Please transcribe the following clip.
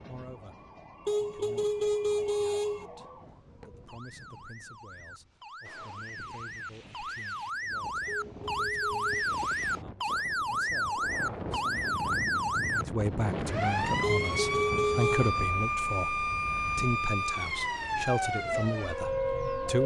Moreover, it that the promise of the Prince of Wales offered a more favourable opportunity for Walter his way back to rank and honours, and could have been looked for. Ting Penthouse sheltered it from the weather.